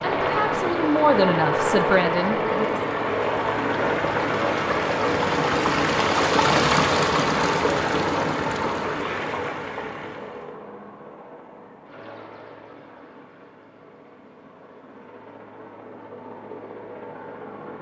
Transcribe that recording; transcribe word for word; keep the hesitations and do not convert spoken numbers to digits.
And perhaps a little more than enough, said Brandon.